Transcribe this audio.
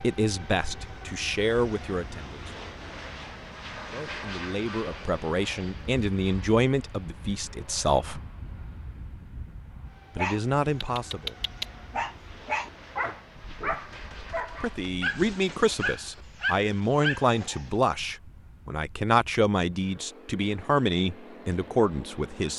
it is best to share with your attendants, both in the labor of preparation and in the enjoyment of the feast itself. But it is not impossible. Prithee, read me Chrysippus. I am more inclined to blush when I cannot show my deeds to be in harmony and accordance with his